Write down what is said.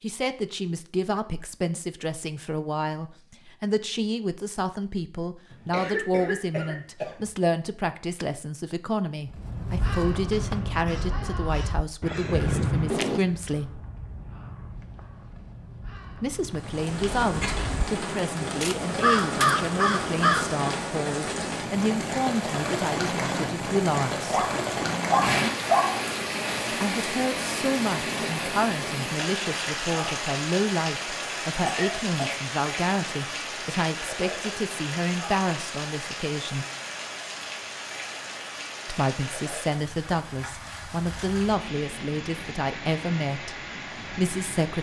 He said that she must give up expensive dressing for a while, and that she, with the southern people, now that war was imminent, must learn to practice lessons of economy. I folded it and carried it to the White House with the waste for Mrs. Grimsley. Mrs. Maclean was out, but presently an aide on General Maclean's staff called, and he informed me that I was wanted at Willard's. I had heard so much in current and malicious report of her low life, of her ignorance and vulgarity, that I expected to see her embarrassed on this occasion. By Mrs. Senator Douglas, one of the loveliest ladies that I ever met. Mrs. Secretary